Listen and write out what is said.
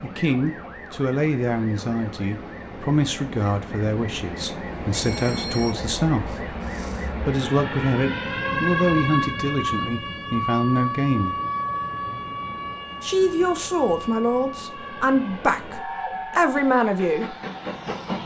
The king, to allay their anxiety, promised regard for their wishes, and set out towards the south. But as luck would have it, although he hunted diligently, he found no game. "Sheathe your swords, my lords, and back, every man of you!"